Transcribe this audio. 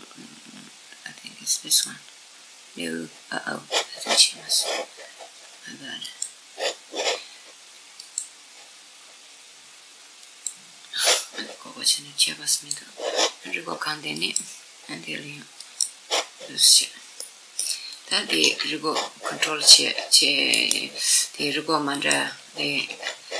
I think it's this one. No, uh-oh, I think she has. My bad. Koko se nyt javas minkä rikokanteeni. En tiedä liian. Tää di riko control che di riko mandra di